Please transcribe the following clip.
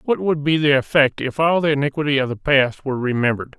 What would be the effect if all the iniquity of the past were remembered?